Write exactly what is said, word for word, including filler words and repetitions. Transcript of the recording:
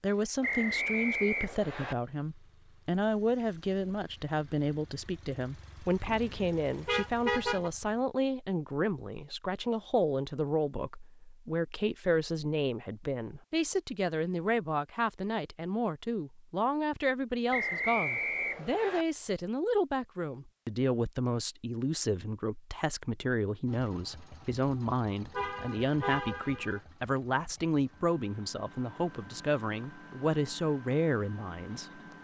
There was something strangely pathetic about him, and I would have given much to have been able to speak to him. When Patty came in, she found Priscilla silently and grimly scratching a hole into the roll book, where Kate Ferris's name had been. "They sit together in the Rehbock half the night, and more, too, long after everybody else has gone. There they sit in the little back room." To deal with the most elusive and grotesque material he knows, his own mind, and the unhappy creature everlastingly probing himself in the hope of discovering what is so rare in minds,